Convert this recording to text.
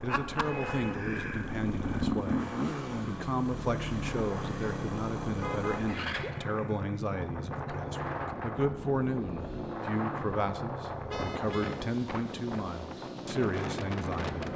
It is a terrible thing to lose a companion in this way, but calm reflection shows that there could not have been a better ending to the terrible anxieties of the past week. A good forenoon, few crevasses, and covered 10.2 miles. Serious anxiety.